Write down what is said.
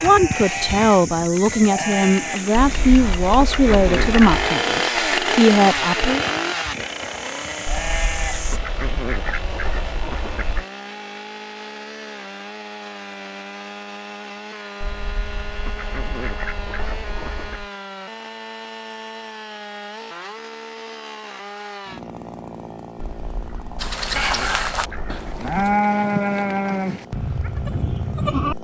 One could tell by looking at him that he was related to the mutton. He had